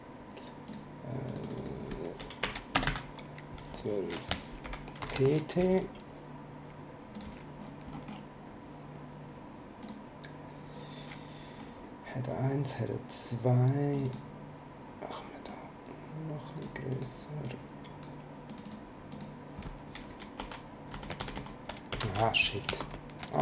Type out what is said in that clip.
12 PT. Header 1, Header 2. Machen wir da noch ein bisschen grösser. Ah, shit.